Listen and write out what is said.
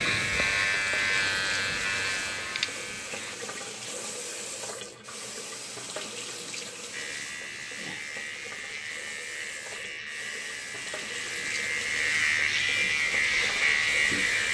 (no speech)